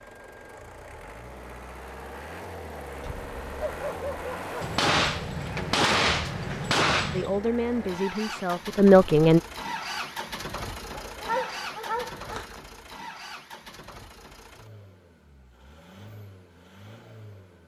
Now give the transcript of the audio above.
The older man busied himself with the milking and